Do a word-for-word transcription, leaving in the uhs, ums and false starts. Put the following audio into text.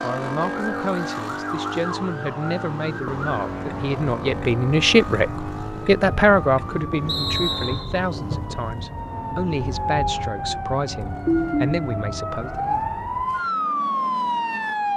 By a remarkable coincidence, this gentleman had never made the remark that he had not yet been in a shipwreck. Yet that paragraph could have been written truthfully thousands of times. Only his bad strokes surprise him, and then we may suppose that he